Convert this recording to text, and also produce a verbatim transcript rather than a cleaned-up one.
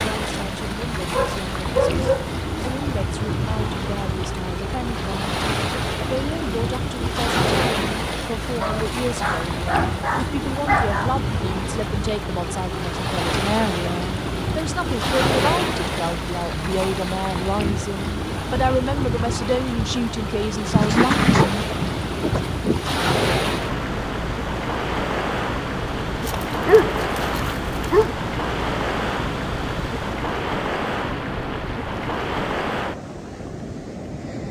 An index will out values now depending on the yen goes up to two thousand ten for four hundred years ago. If people want their blood prints, let them take them outside the metropolitan area. There's nothing further about it without the older man rising. But I remember the Macedonian shooting case in South London.